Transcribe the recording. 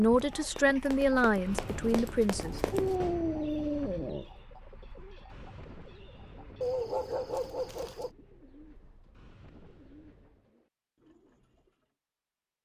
in order to strengthen the alliance between the princes.